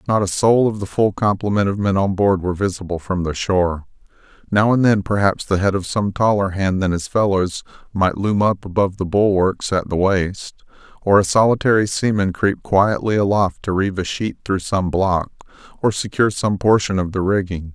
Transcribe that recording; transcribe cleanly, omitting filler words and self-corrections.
Not a soul of the full complement of men on board were visible from the shore. Now and then perhaps the head of some taller hand than his fellows might loom up above the bulwarks at the waist, or a solitary seaman creep quietly aloft to reeve a sheet through some block, or secure some portion of the rigging.